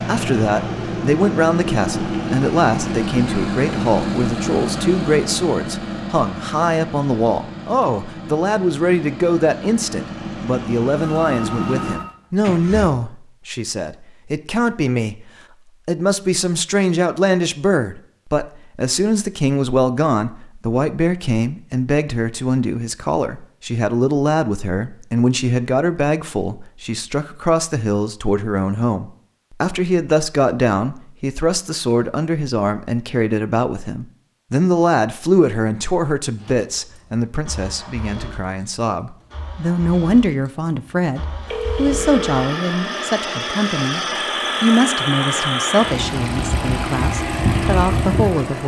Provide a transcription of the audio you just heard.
After that, they went round the castle, and at last they came to a great hall where the Troll's 2 great swords hung high up on the wall. Oh, the lad was ready to go that instant, but the 11 lions went with him. "No, no," she said. "It can't be me. It must be some strange outlandish bird." But as soon as the king was well gone, the white bear came and begged her to undo his collar. She had a little lad with her, and when she had got her bag full, she struck across the hills toward her own home. After he had thus got down, he thrust the sword under his arm and carried it about with him. Then the lad flew at her and tore her to bits, and the princess began to cry and sob. "Though no wonder you're fond of Fred, who is so jolly and such good company. You must have noticed how selfish he is, in the class, cut off the whole of the